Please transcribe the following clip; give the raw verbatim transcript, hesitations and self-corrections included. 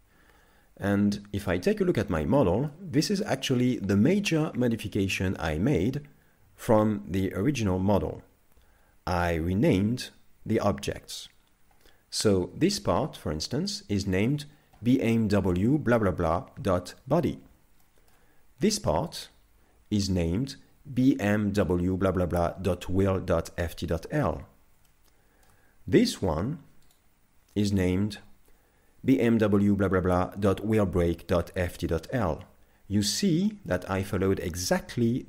And if I take a look at my model, this is actually the major modification I made from the original model. I renamed the objects. So this part, for instance, is named B M W blah blah blah dot body. This part is named B M W blah blah blah dot wheel dot F T dot L. This one is named B M W blah blah blah dot wheel brake dot F T dot L. You see that I followed exactly